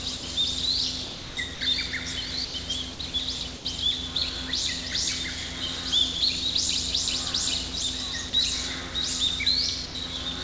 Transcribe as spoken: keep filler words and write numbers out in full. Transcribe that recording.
(no speech)